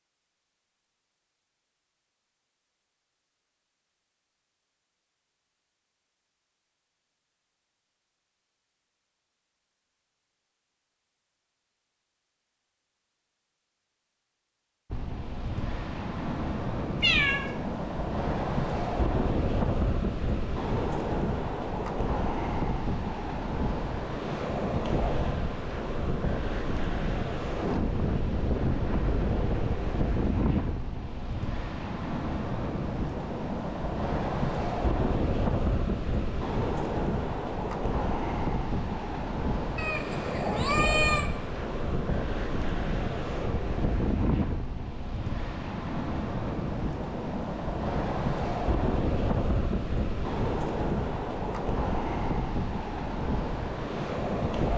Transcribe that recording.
(no speech)